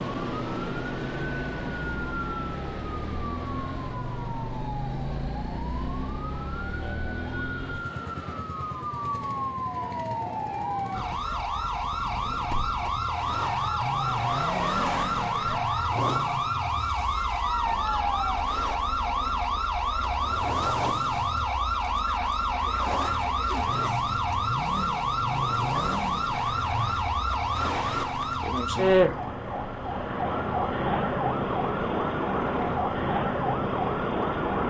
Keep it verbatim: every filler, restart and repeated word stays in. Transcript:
Mm.